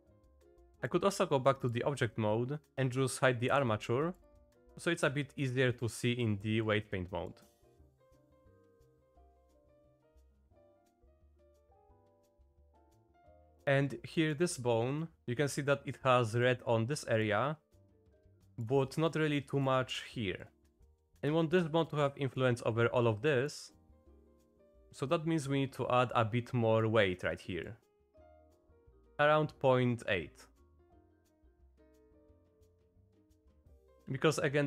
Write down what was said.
I could also go back to the object mode and just hide the armature, so it's a bit easier to see in the weight paint mode. And here, this bone, you can see that it has red on this area, but not really too much here. And we want this bone to have influence over all of this, so that means we need to add a bit more weight right here. Around 0.8. Because again,